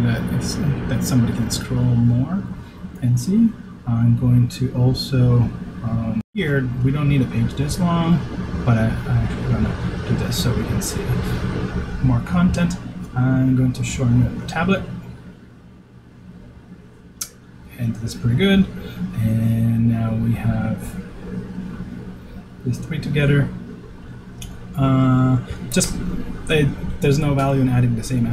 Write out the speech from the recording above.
that somebody can scroll more and see. I'm going to also here we don't need a page this long, but I'm gonna do this so we can see more content. I'm going to show you the tablet, and this is pretty good. And now we have these three together. There's no value in adding the same